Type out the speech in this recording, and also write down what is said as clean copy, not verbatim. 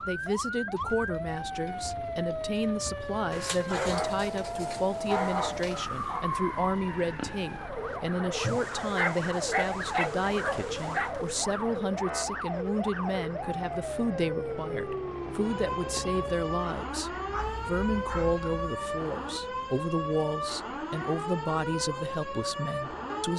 They visited the quartermasters and obtained the supplies that had been tied up through faulty administration and through army red tape. And in a short time they had established a diet kitchen where several hundred sick and wounded men could have the food they required, food that would save their lives. Vermin crawled over the floors, over the walls, and over the bodies of the helpless men.